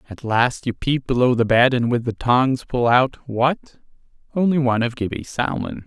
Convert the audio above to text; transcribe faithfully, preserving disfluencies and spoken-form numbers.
At last you peep below the bed, and with the tongs pull out, what? Only one of Gibbey's salmon.